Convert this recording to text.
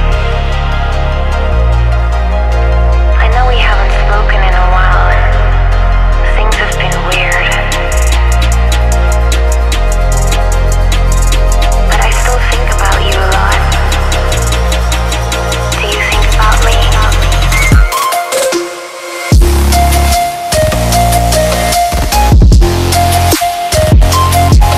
I know we haven't spoken in a while, and things have been weird. But I still think about you a lot. Do you think about me?